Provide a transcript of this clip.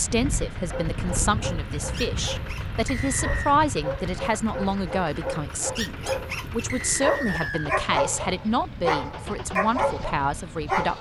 extensive has been the consumption of this fish that it is surprising that it has not long ago become extinct, which would certainly have been the case had it not been for its wonderful powers of reproduction.